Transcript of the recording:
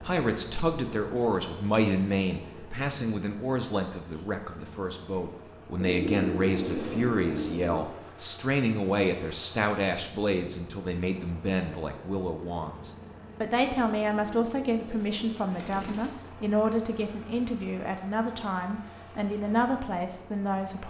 Pirates tugged at their oars with might and main, passing within oar's length of the wreck of the first boat, when they again raised a furious yell, straining away at their stout ash blades until they made them bend like willow wands. But they tell me I must also get permission from the governor in order to get an interview at another time and in another place than those appointed.